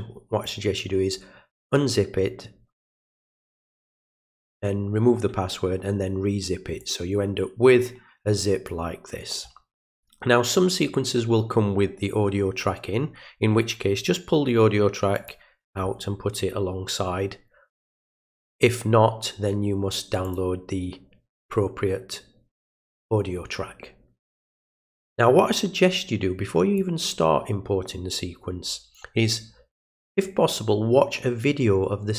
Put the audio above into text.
what I suggest you do is unzip it and remove the password and then rezip it, so you end up with a zip like this. Now some sequencers will come with the audio track in which case just pull the audio track out and put it alongside. If not, then you must download the appropriate audio track. Now what I suggest you do before you even start importing the sequence is, if possible, watch a video of the